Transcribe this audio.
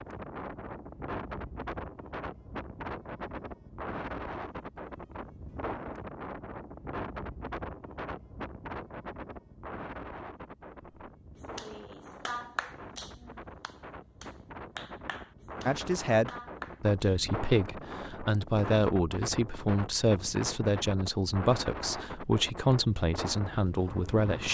Scratched his head, their dirty pig, and by their orders he performed services for their genitals and buttocks, which he contemplated and handled with relish.